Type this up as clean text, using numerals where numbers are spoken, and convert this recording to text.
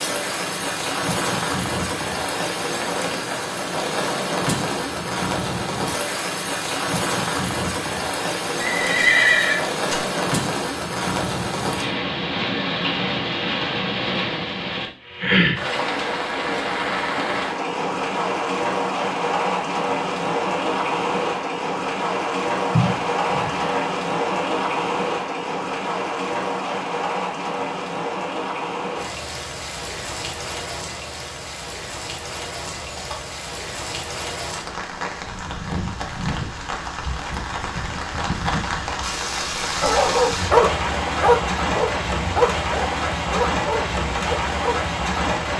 (no speech)